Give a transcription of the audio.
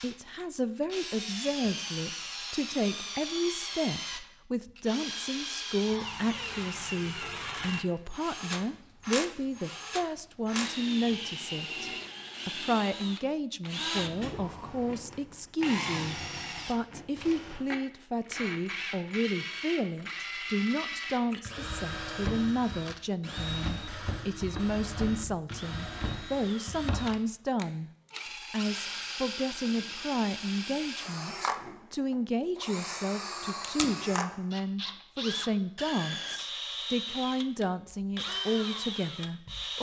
It has a very absurd look to take every step with dancing school accuracy, and your partner will be the first one to notice it. A prior engagement will, of course, excuse you, but if you plead fatigue or really feel it, do not dance the set with another gentleman. It is most insulting, though sometimes done, as forgetting a prior engagement, to engage yourself to 2 gentlemen for the same dance, decline dancing it altogether.